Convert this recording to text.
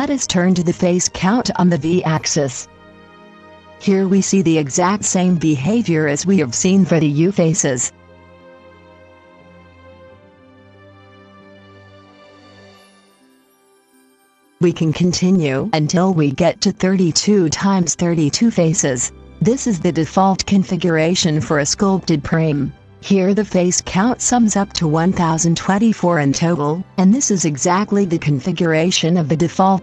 Let us turn to the phase count on the V-axis. Here we see the exact same behavior as we have seen for the U phases. We can continue until we get to 32 times 32 faces. This is the default configuration for a sculpted frame. Here the face count sums up to 1024 in total, and this is exactly the configuration of the default